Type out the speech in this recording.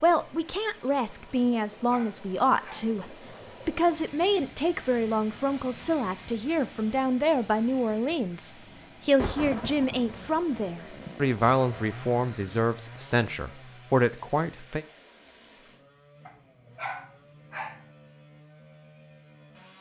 Well, we can't risk being as long as we ought to, because it mayn't take very long for Uncle Silas to hear from down there by New Orleans. He'll hear Jim ain't from there." Every violent reform deserves censure, for it quite fails